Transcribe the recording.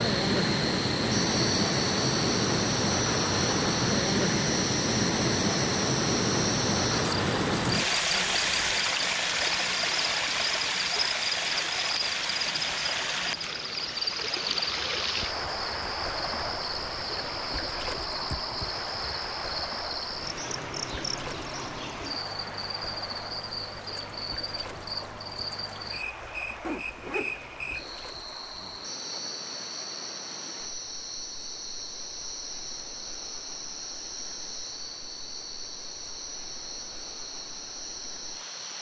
(no speech)